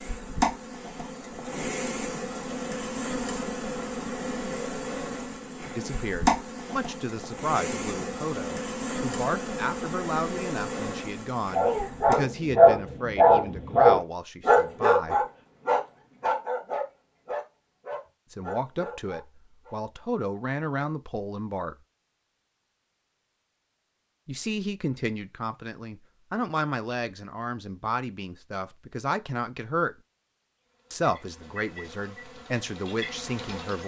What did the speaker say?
disappeared, much to the surprise of little Toto, who barked after her loudly enough when she had gone, because he had been afraid even to growl while she stood by, and walked up to it, while Toto ran around the pole and barked. "You see," he continued confidently, "I don't mind my legs and arms and body being stuffed, because I cannot get hurt." "Itself is the great wizard," answered the witch, sinking her